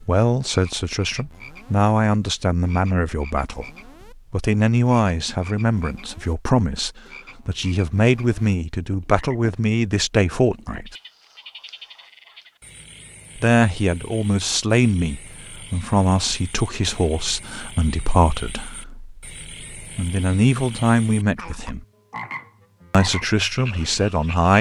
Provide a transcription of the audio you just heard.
"Well," said Sir Tristram, "now I understand the manner of your battle, but in any wise have remembrance of your promise that ye have made with me to do battle with me this day fortnight." There he had almost slain me, and from us he took his horse and departed. And in an evil time we met with him. "By Sir Tristram," he said on high,